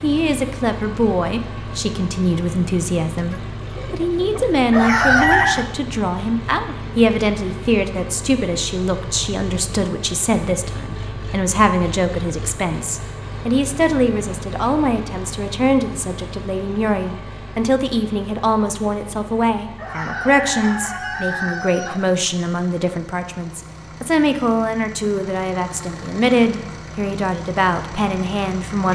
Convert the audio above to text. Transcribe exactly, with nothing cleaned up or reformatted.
He is a clever boy, she continued with enthusiasm, but he needs a man like your lordship to draw him out. He evidently feared that, stupid as she looked, she understood what she said this time, and was having a joke at his expense. And he steadily resisted all my attempts to return to the subject of Lady Muriel, until the evening had almost worn itself away. Final corrections, making a great commotion among the different parchments, a semicolon or two that I have accidentally omitted. Here he darted about, pen in hand, from one